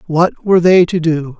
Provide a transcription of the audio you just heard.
What were they to do?